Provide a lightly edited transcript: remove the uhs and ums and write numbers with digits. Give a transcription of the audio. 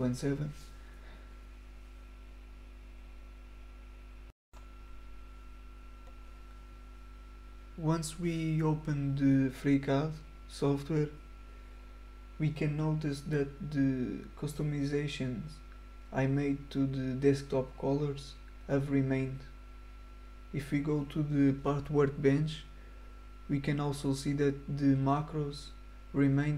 1.7. Once we open the FreeCAD software, we can notice that the customizations I made to the desktop colors have remained. If we go to the part workbench, we can also see that the macros remain